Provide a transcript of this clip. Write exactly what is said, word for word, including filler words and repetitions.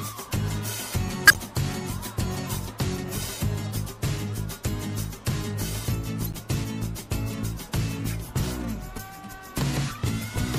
(no speech)